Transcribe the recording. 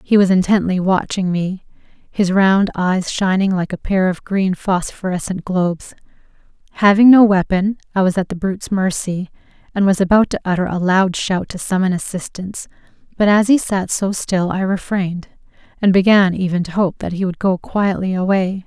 He was intently watching me, his round eyes shining like a pair of green phosphorescent globes. Having no weapon, I was at the brute's mercy, and was about to utter a loud shout to summon assistance, but as he sat so still I refrained, and began even to hope that he would go quietly away.